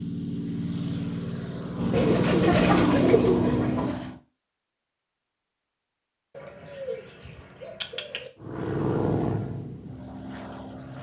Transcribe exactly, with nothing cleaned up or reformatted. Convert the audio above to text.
(no speech)